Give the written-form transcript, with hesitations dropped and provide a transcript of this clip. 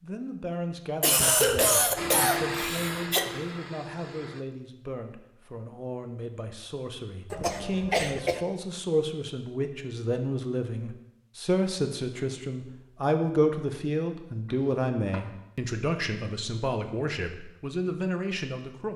Then the barons gathered together, and said plainly they would not have those ladies burned for an horn made by sorcery. The king, and as false a sorceress and witch as then was living. Sir, said Sir Tristram, I will go to the field and do what I may. Introduction of a symbolic worship was in the veneration of the crow.